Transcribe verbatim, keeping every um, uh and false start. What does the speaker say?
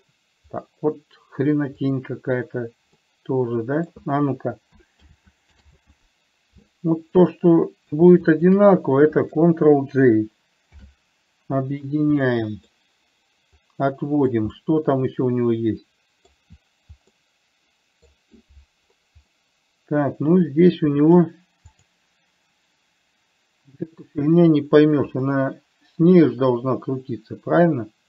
Так, вот хренотень какая-то тоже, да? А ну-ка. Вот то, что будет одинаково, это контрол-J. Объединяем. Отводим. Что там еще у него есть? Так, ну здесь у него эта фигня не поймешь. Она с ней же должна крутиться, правильно?